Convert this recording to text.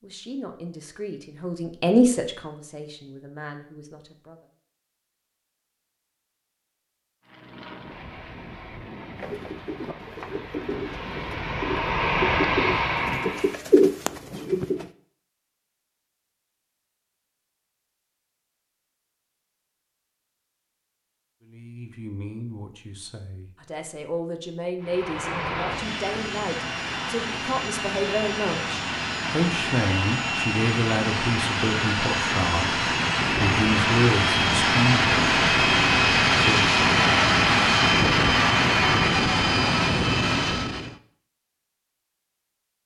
Was she not indiscreet in holding any such conversation with a man who was not her brother? Believe you mean what you say? I dare say all the Germain ladies are looking after you day and night, so you can't misbehave very much. Oh shame, she gave the lad a piece of broken potsherd with these words in Spanish.